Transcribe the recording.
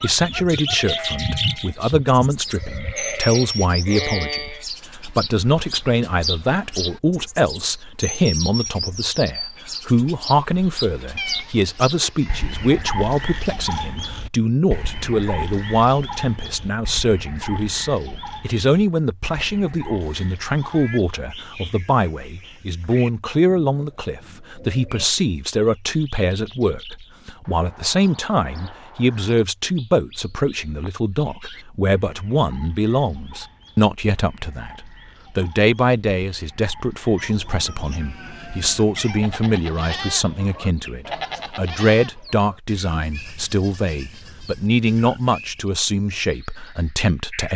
A saturated shirt front with other garments dripping tells why the apology, but does not explain either that or aught else to him on the top of the stair, who, hearkening further, hears other speeches which, while perplexing him, do naught to allay the wild tempest now surging through his soul. It is only when the plashing of the oars in the tranquil water of the byway is borne clear along the cliff that he perceives there are two pairs at work, while at the same time he observes two boats approaching the little dock, where but one belongs. Not yet up to that, though day by day as his desperate fortunes press upon him, his thoughts are being familiarized with something akin to it, a dread, dark design, still vague, but needing not much to assume shape and tempt to